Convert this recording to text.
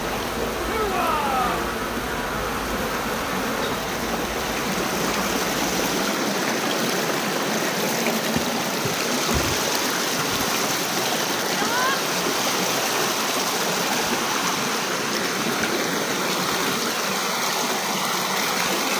(no speech)